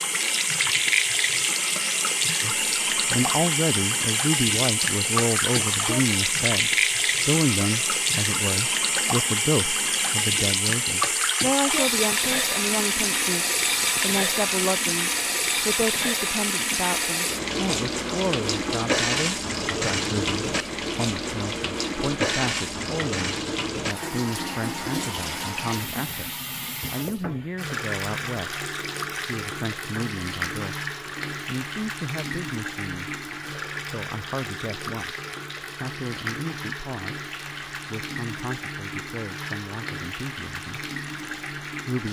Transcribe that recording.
And already a ruby light was rolled over the dreamless bed, filling them, as it were, with the ghosts of the dead roses. There I saw the empress and the young princes, in their several lodgings, with their chief attendants about them. Oh, explorers, godfather, cried Ruby, on the throne, pointed back at Coleman, that famous French acrobat and comic actor. I knew him years ago out west. He was a French-Canadian by birth, and he seems to have business for me, so I hardly guess what. After an instant pause, which unconsciously betrayed some lack of enthusiasm, Ruby